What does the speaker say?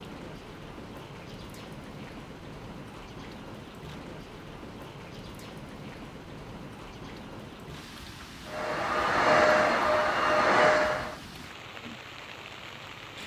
(no speech)